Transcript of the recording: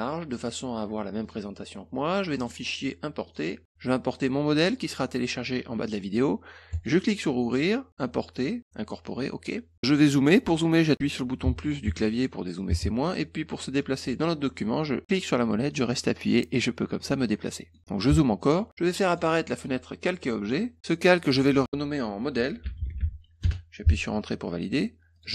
de façon à avoir la même présentation que moi. Je vais dans Fichier, Importer. Je vais importer mon modèle qui sera téléchargé en bas de la vidéo. Je clique sur Ouvrir, Importer, Incorporer, OK. Je vais zoomer. Pour zoomer, j'appuie sur le bouton plus du clavier pour dézoomer, c'est moins. Et puis pour se déplacer dans notre document, je clique sur la molette, je reste appuyé et je peux comme ça me déplacer. Donc je zoome encore. Je vais faire apparaître la fenêtre Calque et Objet. Ce calque, je vais le renommer en modèle. J'appuie sur Entrée pour valider.